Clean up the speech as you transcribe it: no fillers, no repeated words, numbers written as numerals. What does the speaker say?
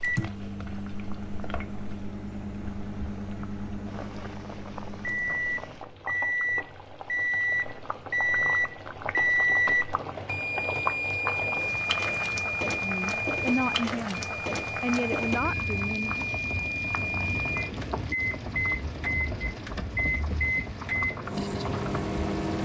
And not in him. And yet it would not do me any good.